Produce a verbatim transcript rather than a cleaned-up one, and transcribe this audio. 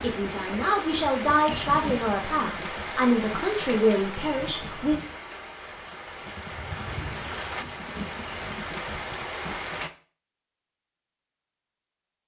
If we die now, we shall die traveling our path, and in the country where we perish, we